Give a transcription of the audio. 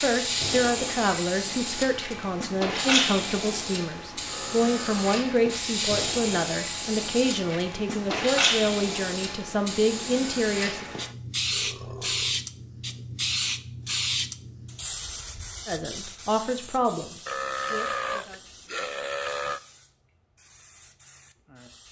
First, there are the travelers who skirt the continent in comfortable steamers, going from one great seaport to another, and occasionally taking a short railway journey to some big interior present offers problems.